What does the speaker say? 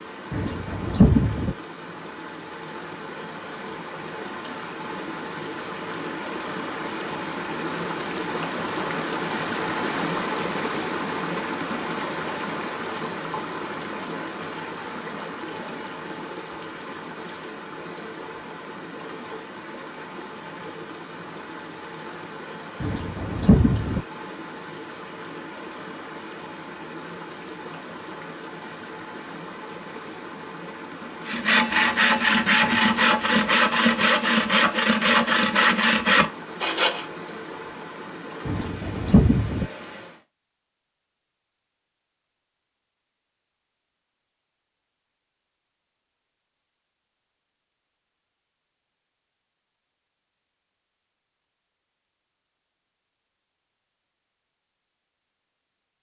(no speech)